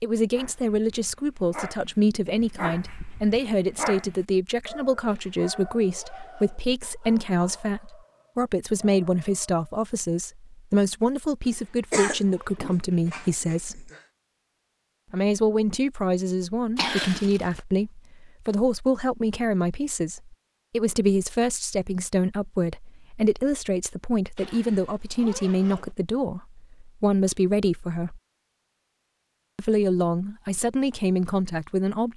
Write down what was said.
It was against their religious scruples to touch meat of any kind, and they heard it stated that the objectionable cartridges were greased with pigs' and cows' fat. Roberts was made one of his staff officers. "The most wonderful piece of good fortune that could come to me," he says. "I may as well win 2 prizes as one," he continued affably, "for the horse will help me carry my pieces." It was to be his first stepping stone upward, and it illustrates the point that even though opportunity may knock at the door, one must be ready for her. Along, I suddenly came in contact with an object